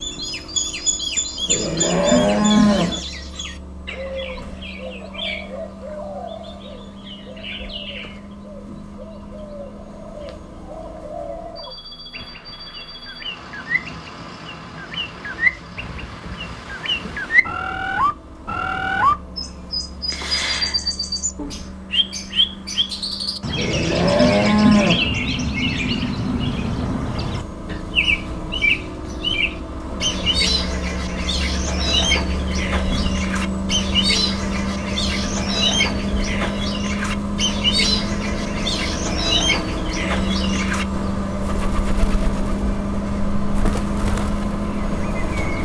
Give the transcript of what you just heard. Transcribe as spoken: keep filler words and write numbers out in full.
(no speech)